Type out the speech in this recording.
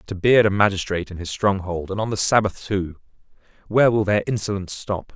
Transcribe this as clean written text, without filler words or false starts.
to beard a magistrate in his stronghold, and on the Sabbath too. Where will their insolence stop?